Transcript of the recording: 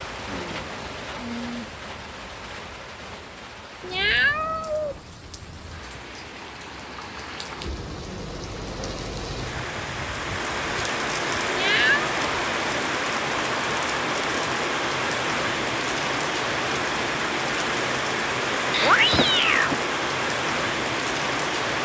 Meow.